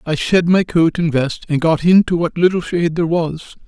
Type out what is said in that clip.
I shed my coat and vest and got into what little shade there was.